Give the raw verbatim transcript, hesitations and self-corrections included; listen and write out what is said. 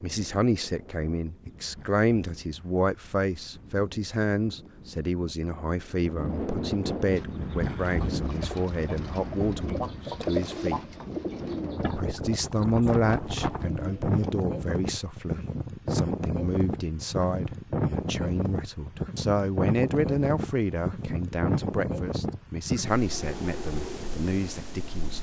Missus Honeysett came in, exclaimed at his white face, felt his hands, said he was in a high fever, and put him to bed with wet rags on his forehead and hot water bottles to his feet. Pressed his thumb on the latch and opened the door very softly. Something moved inside, and the chain rattled. So when Edred and Elfrida came down to breakfast, Missus Honeysett met them with the news that Dickie was